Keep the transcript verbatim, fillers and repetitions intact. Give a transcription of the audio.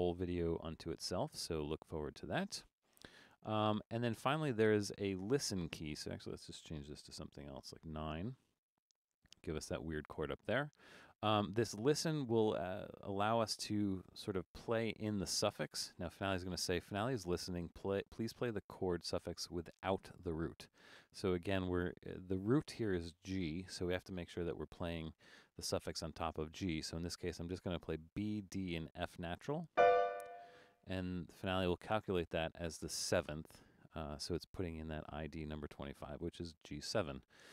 whole video unto itself, so look forward to that. Um, and then finally, there is a listen key. So actually, let's just change this to something else, like nine. Give us that weird chord up there. Um, this listen will uh, allow us to sort of play in the suffix. Now, Finale is going to say, Finale is listening. Play, please play the chord suffix without the root. So again, we're the root here is G, so we have to make sure that we're playing the suffix on top of G. So in this case, I'm just going to play B, D, and F natural. And Finale will calculate that as the seventh. Uh, so it's putting in that I D number twenty-five, which is G seven.